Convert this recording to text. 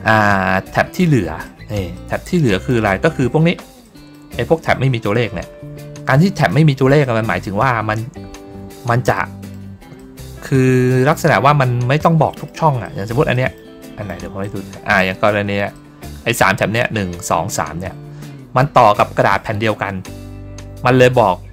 แท็บที่เหลือแท็บที่เหลือคืออะไรก็คือพวกนี้พวกแท็บไม่มีตัวเลขเนี่ยการที่แท็บไม่มีตัวเลขมันหมายถึงว่ามันจะคือลักษณะว่ามันไม่ต้องบอกทุกช่องอย่างสมมติอันเนี้ยอันไหนเดี๋ยวผมให้ดูอย่างกรณีไอ้3แท็บเนี้ย1 2 3เนี่ยมันต่อกับกระดาษแผ่นเดียวกันมันเลยบอก